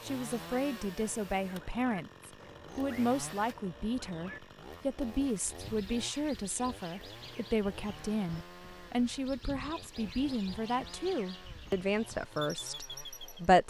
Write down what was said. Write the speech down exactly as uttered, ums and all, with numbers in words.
She was afraid to disobey her parents, who would most likely beat her, yet the beasts would be sure to suffer if they were kept in, and she would perhaps be beaten for that too. Advanced at first, but